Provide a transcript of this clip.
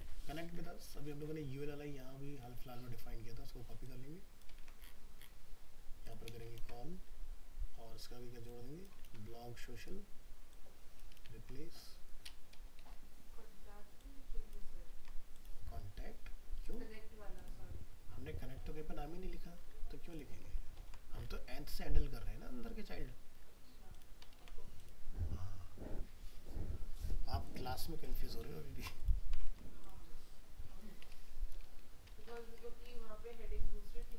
Connect with us. अभी हम लोगों ने URL यहाँ भी हाल फिलहाल में डिफाइन किया था, उसको कॉपी कर लेंगे, यहाँ पर करेंगे कॉल और इसका भी क्या जोड़ देंगे ब्लॉग सोशल रिप्लेस कॉन्टैक्ट। क्यों हमने कनेक्ट तो कहीं पर नाम ही नहीं लिखा, तो क्यों लिखेंगे? हम तो nth से हैंडल कर रहे हैं ना अंदर के चाइल्ड। आप क्लास में कंफ्यूज हो रहे हो अभी भी।